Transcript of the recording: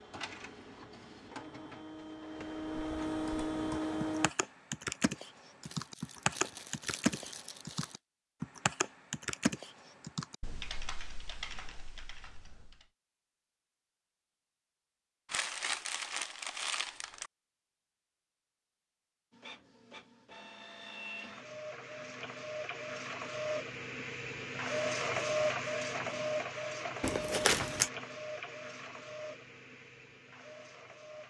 (no speech)